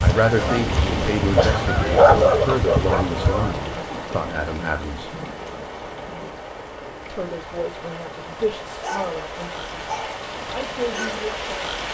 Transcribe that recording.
I'd rather think we pay to investigate a little further along this line, thought Adam Adams. Turner's voice went up with vicious, snarling emphasis. I told you to